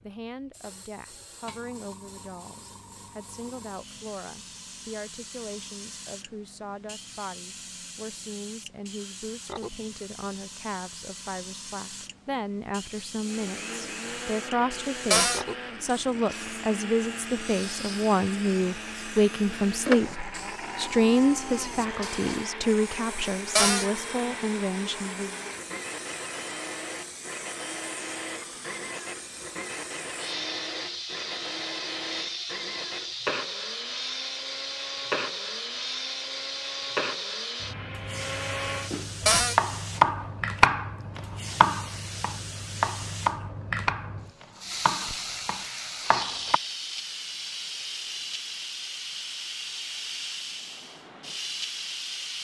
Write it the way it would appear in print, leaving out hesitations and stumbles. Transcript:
The hand of death, hovering over the dolls, had singled out Flora, the articulations of whose sawdust body were seams and whose boots were painted on her calves of fibrous black. Then, after some minutes, there crossed her face such a look as visits the face of one who, waking from sleep, strains his faculties to recapture some blissful and vanishing vision.